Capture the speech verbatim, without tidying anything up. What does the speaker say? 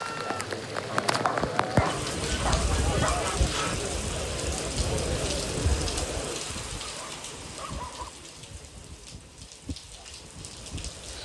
(no speech)